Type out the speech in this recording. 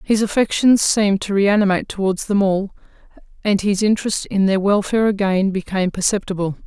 His affections seemed to reanimate towards them all, and his interest in their welfare again became perceptible.